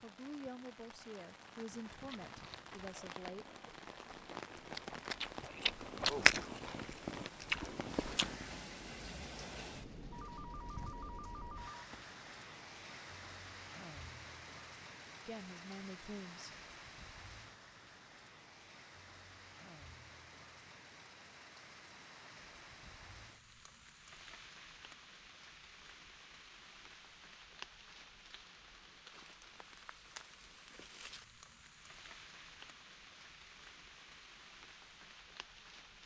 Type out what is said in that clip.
For Guillaume Boursier, who is in torment with us of late. Again, his manly plumes.